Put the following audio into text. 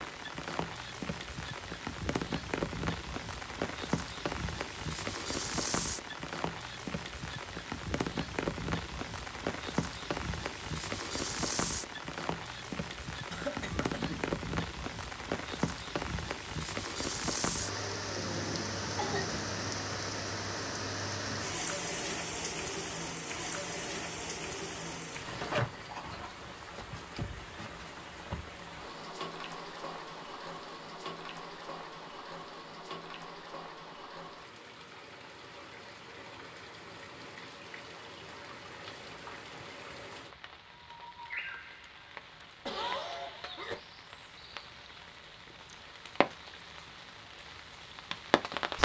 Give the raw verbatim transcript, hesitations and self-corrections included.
(no speech)